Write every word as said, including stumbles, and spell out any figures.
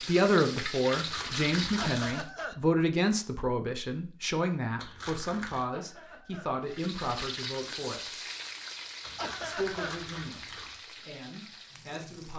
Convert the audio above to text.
The other of the four, James McHenry, voted against the prohibition, showing that, for some cause, he thought it improper to vote for it. Spoke of Virginia, and, as to the